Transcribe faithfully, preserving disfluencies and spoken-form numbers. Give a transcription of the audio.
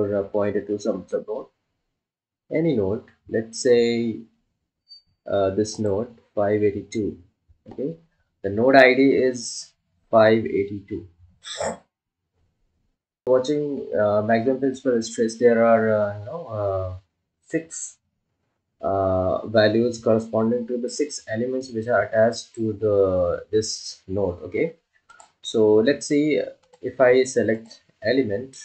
uh, pointer to some subnode, any node. Let's say uh, this node five eighty-two. Okay, the node I D is five eighty-two. Watching uh, maximum principal stress, there are uh, you know uh, six uh, values corresponding to the six elements which are attached to the this node. Okay, so let's see, if I select element